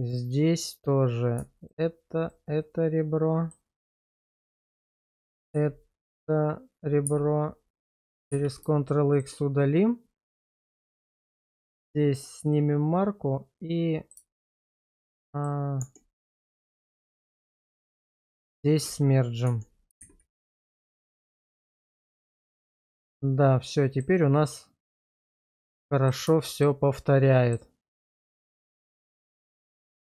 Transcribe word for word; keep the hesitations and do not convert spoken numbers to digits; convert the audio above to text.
Здесь тоже это, это ребро. Это ребро. Через контрол икс удалим. Здесь снимем марку и а, здесь смерджим. Да, все, теперь у нас хорошо все повторяет.